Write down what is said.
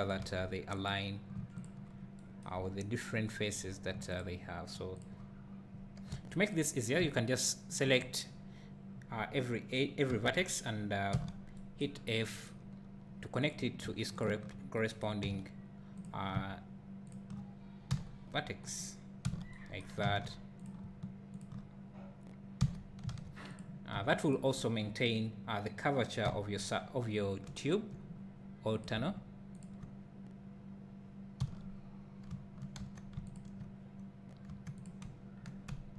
that they align with the different faces that they have. So to make this easier, you can just select every vertex and hit F to connect it to its corresponding vertex, like that. That will also maintain the curvature of your tube or tunnel.